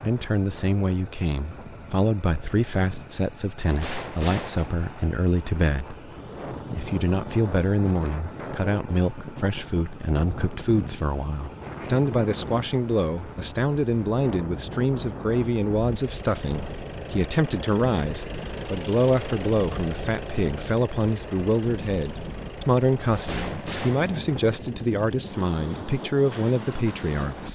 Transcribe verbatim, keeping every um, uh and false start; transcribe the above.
and turn the same way you came, followed by three fast sets of tennis, a light supper, and early to bed. If you do not feel better in the morning, cut out milk, fresh fruit, and uncooked foods for a while. Stunned by the squashing blow, astounded and blinded with streams of gravy and wads of stuffing, he attempted to rise, but blow after blow from the fat pig fell upon his bewildered head. Modern costume. He might have suggested to the artist's mind a picture of one of the patriarchs.